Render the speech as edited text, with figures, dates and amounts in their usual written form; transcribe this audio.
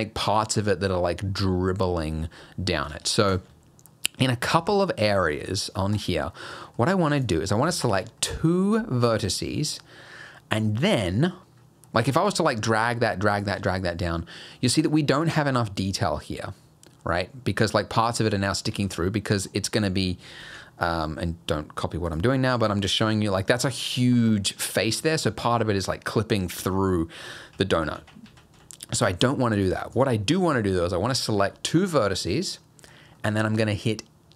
parts of it that are like dribbling down it. So in a couple of areas on here, what I want to do is I want to select 2 vertices, and then like if I was to like drag that down, you'll see that we don't have enough detail here, right? Because like parts of it are now sticking through because it's going to be, and don't copy what I'm doing now, but I'm just showing you like that's a huge face there. So part of it is like clipping through the donut. So I don't want to do that. What I do want to do though is I want to select 2 vertices, and then I'm going to hit